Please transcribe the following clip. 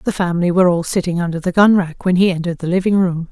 The family were all sitting under the gun rack when he entered the living room.